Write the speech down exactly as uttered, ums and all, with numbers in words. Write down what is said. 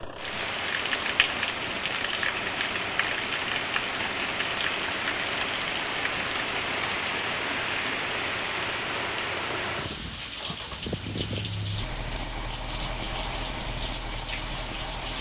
(no speech)